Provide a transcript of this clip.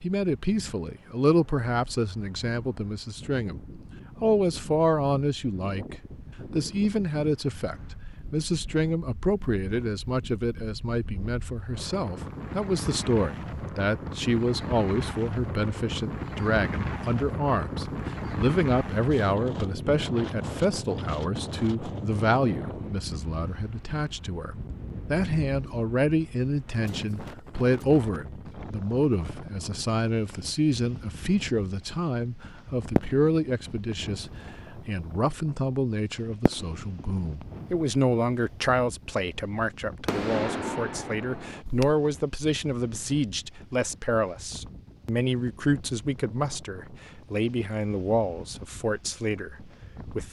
He meant it peacefully, a little perhaps as an example to Mrs. Stringham. "Oh, as far on as you like." This even had its effect. Mrs. Stringham appropriated as much of it as might be meant for herself. That was the story, that she was always, for her beneficent dragon, under arms, living up every hour, but especially at festal hours, to the value Mrs. Lowder had attached to her. That hand, already in intention, played over it. The motive as a sign of the season, a feature of the time, of the purely expeditious and rough-and-tumble nature of the social boom. It was no longer child's play to march up to the walls of Fort Slater, nor was the position of the besieged less perilous. Many recruits as we could muster lay behind the walls of Fort Slater, with